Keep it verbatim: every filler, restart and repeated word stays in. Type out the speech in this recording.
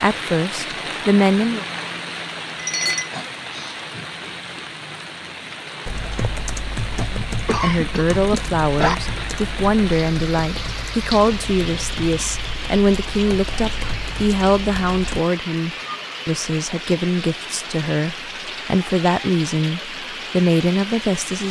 At first, the men and her girdle of flowers with wonder and delight. He called to Eurystheus, and when the king looked up, he held the hound toward him. Ulysses had given gifts to her, and for that reason, the maiden of Hephaestus'